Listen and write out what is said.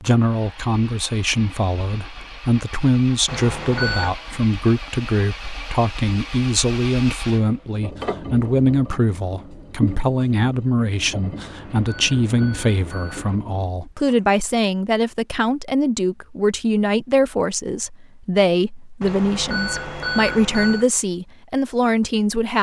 General conversation followed, and the twins drifted about from group to group, talking easily and fluently, and winning approval, compelling admiration, and achieving favor from all. Concluded by saying that if the Count and the Duke were to unite their forces, they, the Venetians, might return to the sea, and the Florentines would have